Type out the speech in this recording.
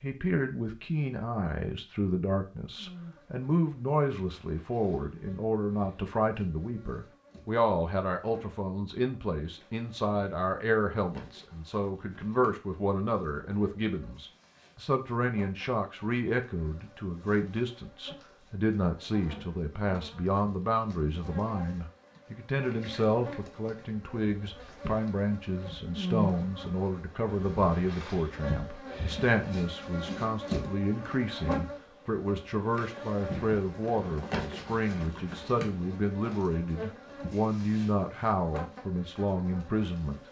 He peered with keen eyes through the darkness, and moved noiselessly forward in order not to frighten the weeper. We all had our ultrophones in place inside our air helmets, and so could converse with one another and with Gibbons. The subterranean shocks re-echoed to a great distance, and did not cease till they passed beyond the boundaries of the mine. He contented himself with collecting twigs, pine branches, and stones in order to cover the body of the poor tramp. Its dampness was constantly increasing, for it was traversed by a thread of water from a spring which had suddenly been liberated, one knew not how, from its long imprisonment.